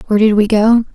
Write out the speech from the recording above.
Where did we go?